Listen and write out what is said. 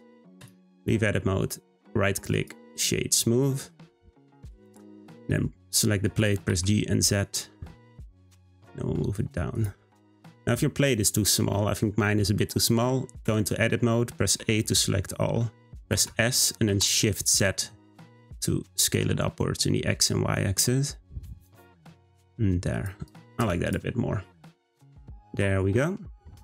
leave edit mode, right click, shade smooth. Then select the plate, press G and Z. Then we'll move it down. Now if your plate is too small, I think mine is a bit too small, go into edit mode, press A to select all, press S and then Shift Z to scale it upwards in the X and Y axis. And there, I like that a bit more. There we go.